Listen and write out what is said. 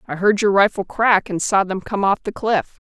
I heard your rifle crack and saw them come off the cliff.